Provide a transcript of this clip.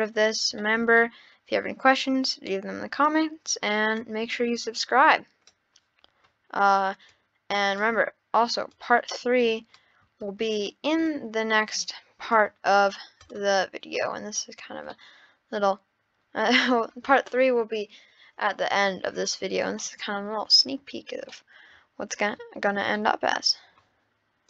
of this. Remember, if you have any questions, leave them in the comments, and make sure you subscribe. And remember, also, part 3 will be in the next part of the video, and this is kind of a little part 3 will be at the end of this video, and this is kind of a little sneak peek of what's gonna end up as.